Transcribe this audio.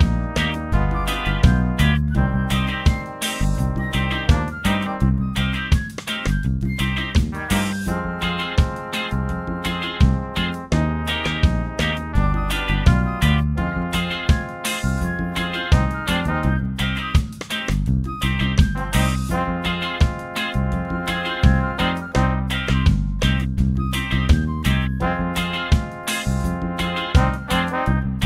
(no speech)